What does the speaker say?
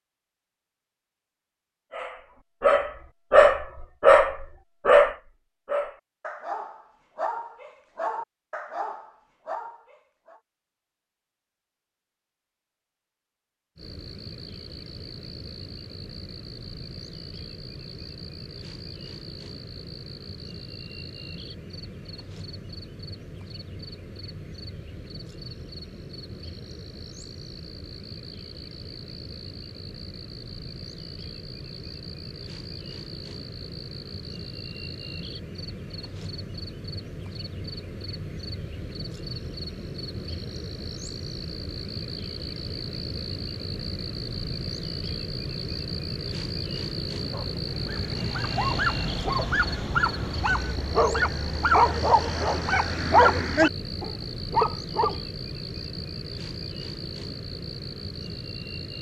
(no speech)